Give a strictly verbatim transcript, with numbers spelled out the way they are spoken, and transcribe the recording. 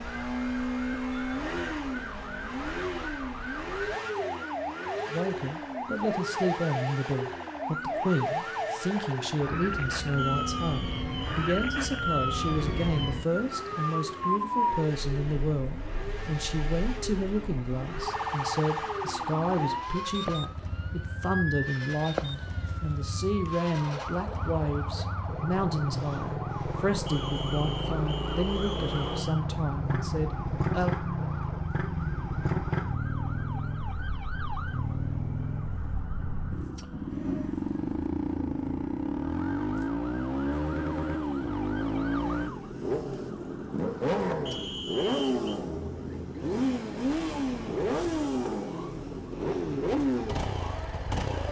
Welcome, but let us sleep on in the bed. But the Queen, thinking she had eaten Snow White's heart, began to suppose she was again the first and most beautiful person in the world, and she went to her looking glass and said the sky was pitchy black, it thundered and lightened, and the sea ran in black waves, mountains high, crested with white foam. Then he looked at her for some time and said, "Oh,